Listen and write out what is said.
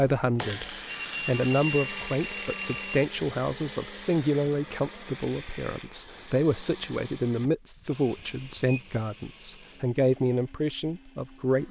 the 100, and a number of quaint but substantial houses of singularly comfortable appearance. They were situated in the midst of orchards and gardens, and gave me an impression of great